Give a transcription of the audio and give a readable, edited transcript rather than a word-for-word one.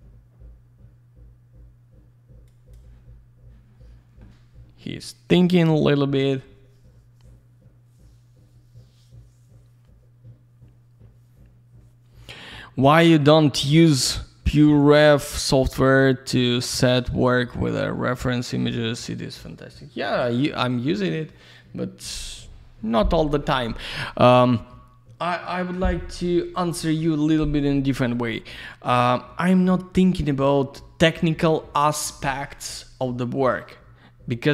He's thinking a little bit. Why you don't use PureRef software to set work with reference images? It is fantastic. Yeah, I'm using it, but not all the time. I would like to answer you a little bit in a different way. I'm not thinking about technical aspects of the work, because